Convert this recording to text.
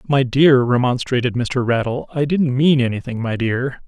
"My dear," remonstrated Mr. Rattle, "I didn't mean anything, my dear."